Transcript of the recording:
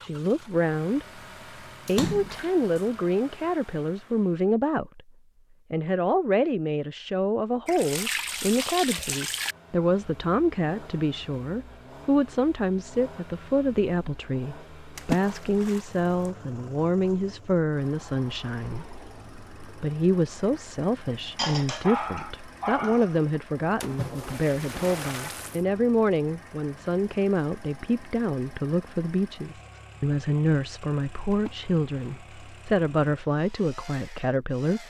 She looked round. 8 or 10 little green caterpillars were moving about, and had already made a show of a hole in the cabbage leaf. There was the tomcat, to be sure, who would sometimes sit at the foot of the apple tree, basking himself and warming his fur in the sunshine. But he was so selfish and indifferent. Not one of them had forgotten what the bear had told them, and every morning when the sun came out they peeped down to look for the beeches. "You as a nurse for my poor children," said a butterfly to a quiet caterpillar